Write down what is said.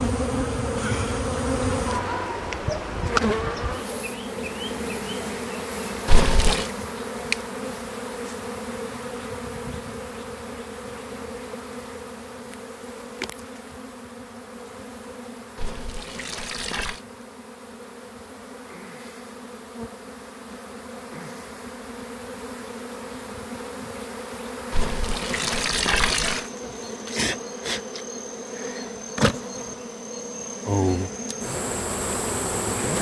(no speech)